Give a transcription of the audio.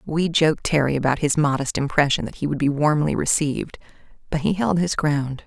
We joked Terry about his modest impression that he would be warmly received, but he held his ground.